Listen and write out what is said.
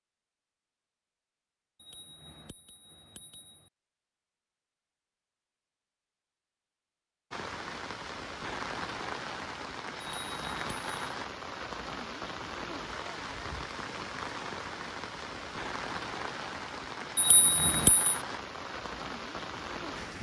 (no speech)